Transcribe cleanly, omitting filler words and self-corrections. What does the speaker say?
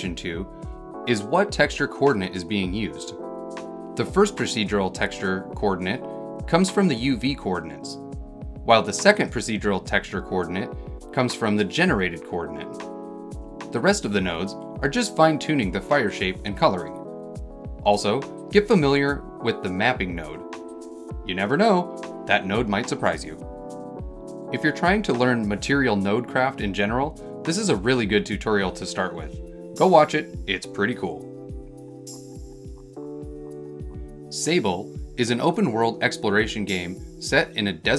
to is what texture coordinate is being used. The first procedural texture coordinate comes from the UV coordinates, while the second procedural texture coordinate comes from the generated coordinate. The rest of the nodes are just fine-tuning the fire shape and coloring. Also, get familiar with the mapping node. You never know, that node might surprise you. If you're trying to learn material node craft in general, this is a really good tutorial to start with. Go watch it, it's pretty cool. Sable is an open-world exploration game set in a desert